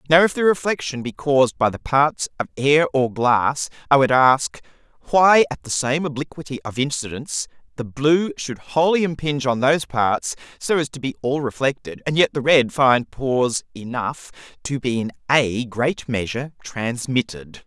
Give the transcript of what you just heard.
Now, if the reflection be caused by the parts of air or glass, I would ask, why at the same obliquity of incidence the blue should wholly impinge on those parts so as to be all reflected, and yet the red find pores enough to be in a great measure transmitted.